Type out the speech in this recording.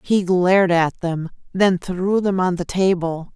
He glared at them, then threw them on the table.